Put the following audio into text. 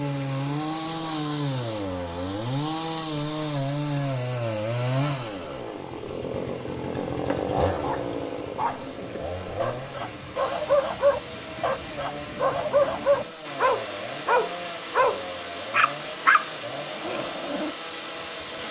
(no speech)